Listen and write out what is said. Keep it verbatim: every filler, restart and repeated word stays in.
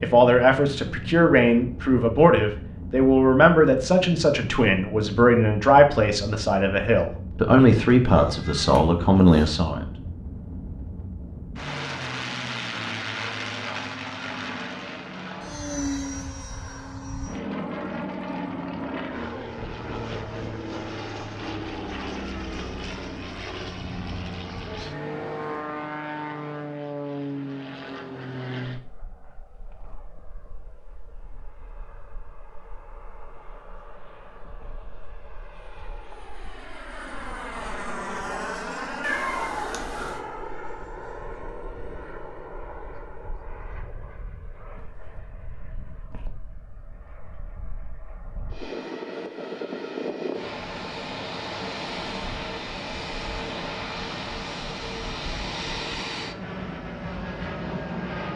If all their efforts to procure rain prove abortive, they will remember that such and such a twin was buried in a dry place on the side of a hill. But only three parts of the soul are commonly assigned.